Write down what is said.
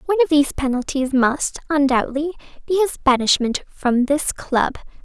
One of these penalties must, undoubtedly, be his banishment from this club.